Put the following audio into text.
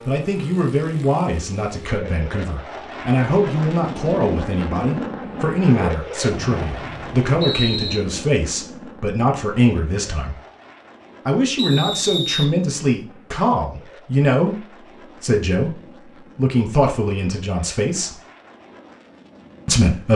But I think you were very wise not to cut Vancouver. And I hope you will not quarrel with anybody, for any matter so trivial. The color came to Joe's face, but not for anger this time. I wish you were not so tremendously calm, you know, said Joe, looking thoughtfully into John's face.